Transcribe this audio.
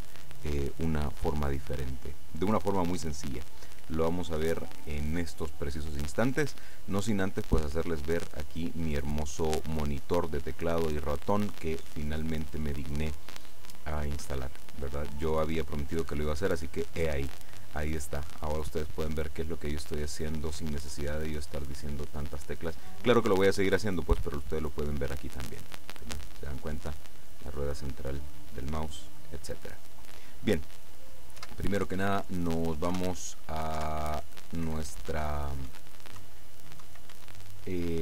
una forma diferente, de una forma muy sencilla. Lo vamos a ver en estos precisos instantes, no sin antes pues hacerles ver aquí mi hermoso monitor de teclado y ratón que finalmente me digné a instalar, ¿verdad? Yo había prometido que lo iba a hacer, así que ahí está. Ahora ustedes pueden ver qué es lo que yo estoy haciendo sin necesidad de yo estar diciendo tantas teclas. Claro que lo voy a seguir haciendo pues, pero ustedes lo pueden ver aquí también, ¿verdad? Se dan cuenta, la rueda central del mouse, etcétera. Bien, primero que nada nos vamos a nuestra